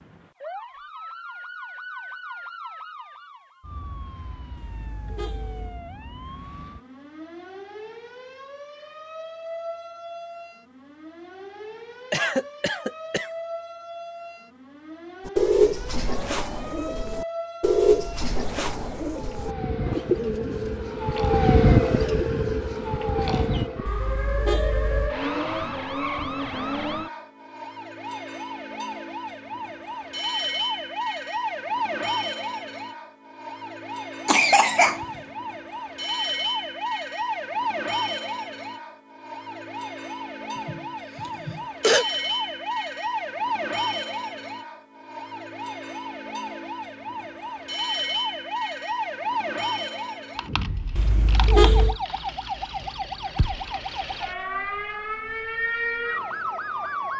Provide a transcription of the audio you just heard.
(no speech)